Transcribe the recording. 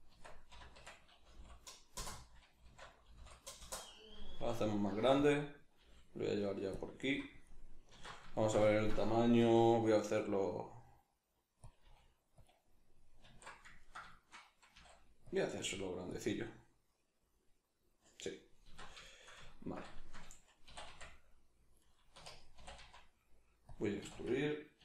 Lo hacemos más grande. Lo voy a llevar ya por aquí. Vamos a ver el tamaño. Voy a hacerlo. Voy a hacérselo grandecillo. Sí. Vale. Voy a extruir.